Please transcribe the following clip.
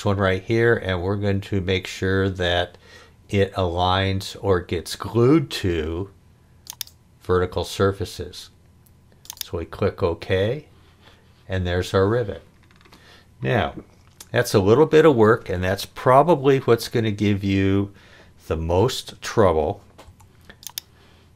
one right here, and we're going to make sure that it aligns or gets glued to vertical surfaces. So we click OK, and there's our rivet. Now, that's a little bit of work, and that's probably what's going to give you the most trouble.